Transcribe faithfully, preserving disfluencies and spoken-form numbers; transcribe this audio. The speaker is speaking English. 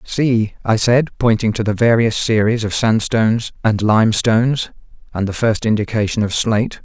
See, I said, pointing to the various series of sandstones and limestones, and the first indication of slate.